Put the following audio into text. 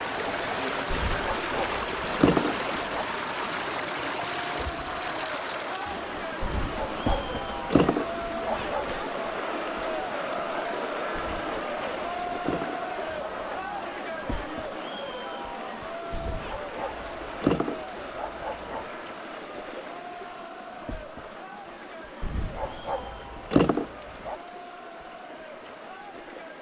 (no speech)